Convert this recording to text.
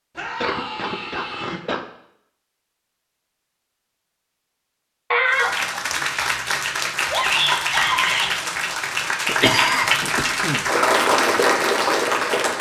(no speech)